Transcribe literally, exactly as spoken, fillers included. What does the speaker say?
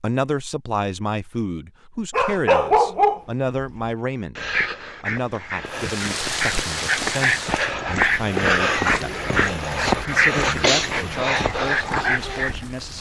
Another supplies my food, whose care it is. Another my raiment. Another hath given me protection with defense and primary concept. Consider the death of Charles the First as a misfortune necessary